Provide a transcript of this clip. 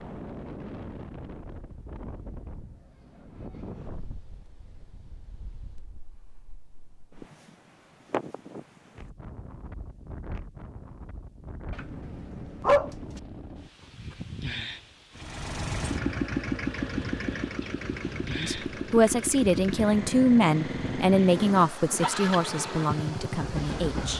Who has succeeded in killing 2 men and in making off with 60 horses belonging to Company H.